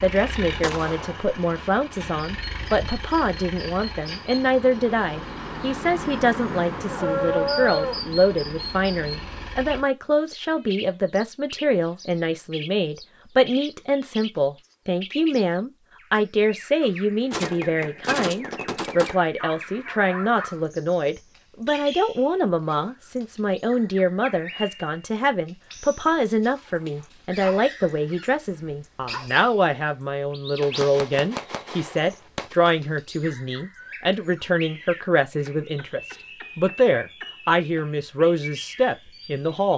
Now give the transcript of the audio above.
The dressmaker wanted to put more flounces on, but Papa didn't want them, and neither did I. He says he doesn't like to see little girls loaded with finery, and that my clothes shall be of the best material and nicely made, but neat and simple." "Thank you, ma'am. I dare say you mean to be very kind," replied Elsie, trying not to look annoyed. "But I don't want a mamma, since my own dear mother has gone to heaven. Papa is enough for me, and I like the way he dresses me." "Now I have my own little girl again," he said, drawing her to his knee, and returning her caresses with interest. "But there, I hear Miss Rose's step in the hall."